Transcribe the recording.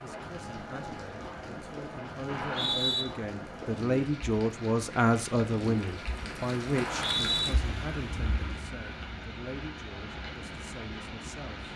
Over and over again that Lady George was as other women, by which his cousin Haddington had said that Lady George was the same as herself.